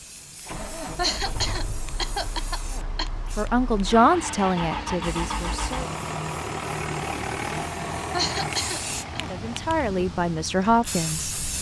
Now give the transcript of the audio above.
For Uncle John's telling activities were solved entirely by Mr. Hopkins.